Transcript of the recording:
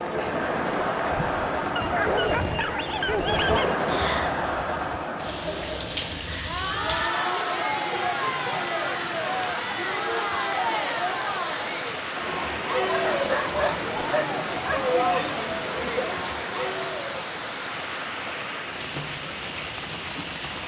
(no speech)